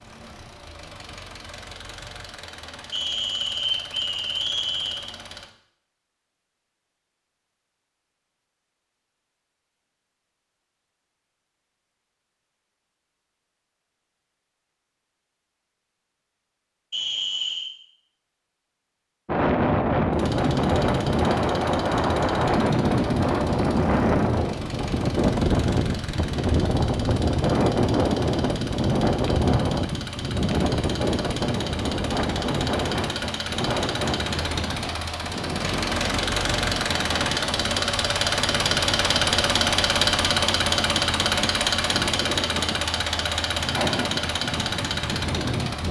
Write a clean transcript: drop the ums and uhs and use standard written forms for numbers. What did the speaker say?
(no speech)